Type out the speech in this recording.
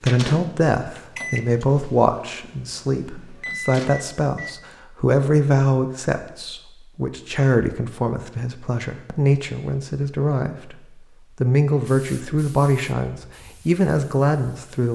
that until death they may both watch and sleep beside that spouse who every vow accepts, which charity conformeth to his pleasure. Nature whence it is derived. The mingled virtue through the body shines, even as gladness through the